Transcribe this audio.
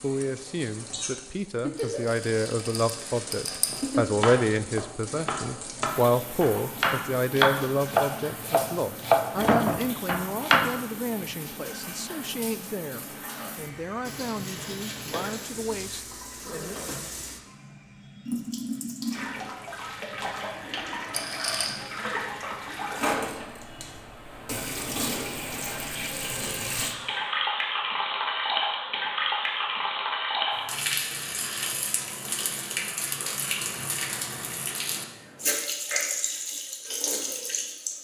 We assume that Peter has the idea of the loved object as already in his possession, while Paul has the idea of the loved object as lost. I got an inkling you ought to go to the vanishing place and see if she ain't there. And there I found you two, wired to the waist.